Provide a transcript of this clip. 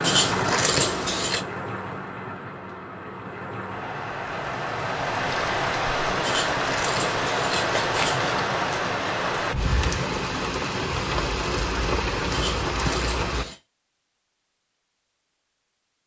(no speech)